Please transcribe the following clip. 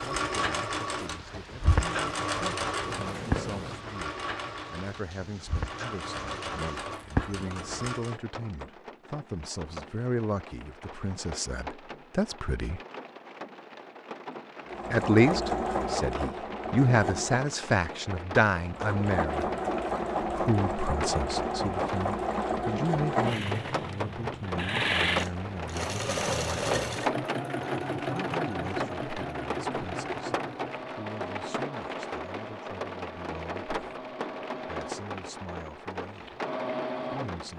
And after having spent hours viewing a single entertainment, thought themselves very lucky if the princess said, "That's pretty." "At least," said he, "you have the satisfaction of dying unmarried." "Poor princess," said the king, "did you make my life horrible to me by marrying a smile from me.